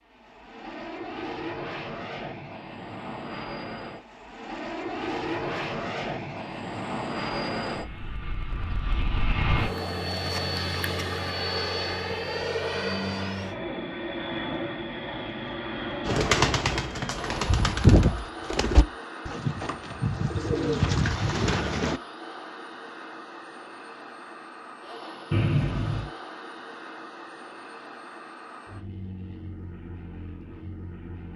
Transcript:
(no speech)